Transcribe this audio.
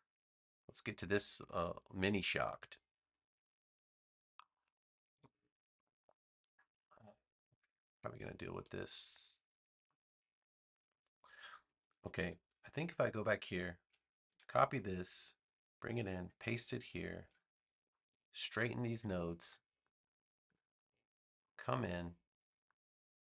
Let's get to this mini shocked. How are we going to deal with this? Okay, I think if I go back here, copy this, bring it in, paste it here, straighten these nodes, come in,